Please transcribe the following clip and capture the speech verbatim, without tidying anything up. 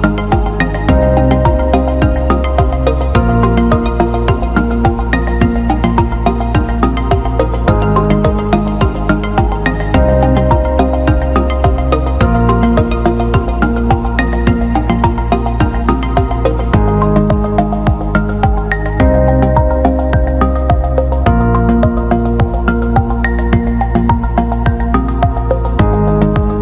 (no speech)